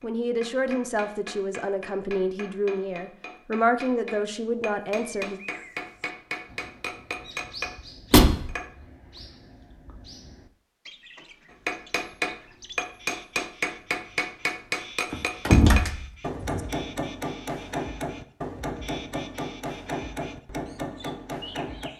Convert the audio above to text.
When he had assured himself that she was unaccompanied, he drew near, remarking that though she would not answer his...